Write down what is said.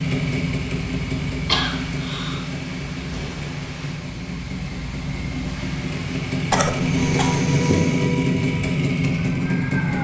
(no speech)